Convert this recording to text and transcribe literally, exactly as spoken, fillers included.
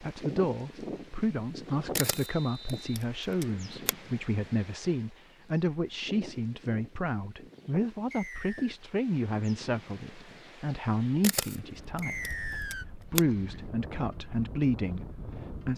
At the door, Prudence asked us to come up and see her showrooms, which we had never seen, and of which she seemed very proud. "With what a pretty string you have encircled it, and how neatly it is tied, bruised and cut and bleeding, as